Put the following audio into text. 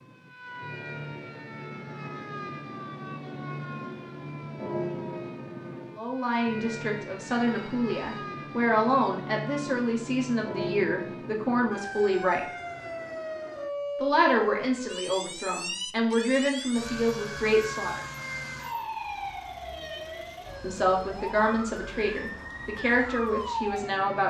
Low-lying district of southern Apulia, where alone, at this early season of the year, the corn was fully ripe. The latter were instantly overthrown, and were driven from the fields with great slaughter. Himself with the garments of a trader, the character which he was now about